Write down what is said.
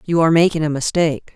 You are making a mistake.